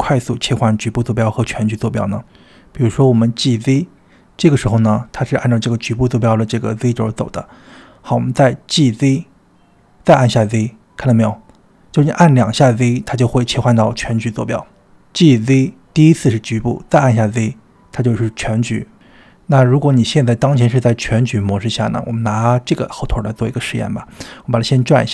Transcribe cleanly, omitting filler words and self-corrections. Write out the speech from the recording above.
快速切换局部坐标和全局坐标呢？比如说我们 GZ， 这个时候呢，它是按照这个局部坐标的这个 Z 轴走的。好，我们在 GZ 再按下 Z， 看到没有？就是你按2下 Z， 它就会切换到全局坐标。GZ 第一次是局部，再按下 Z， 它就是全局。那如果你现在当前是在全局模式下呢，我们拿这个后头来做一个实验吧。我们把它先转一下。